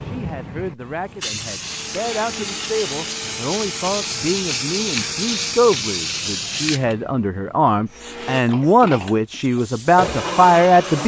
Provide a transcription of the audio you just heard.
She had heard the racket and had sped out to the stable, her only fault being of me and 3 stove lids that she had under her arm, and one of which she was about to fire at the